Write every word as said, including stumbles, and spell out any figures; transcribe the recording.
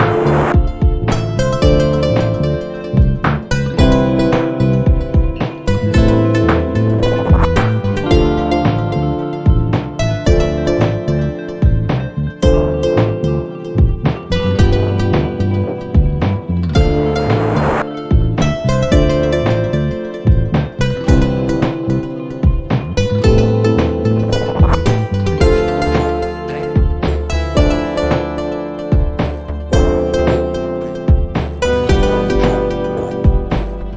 (no speech)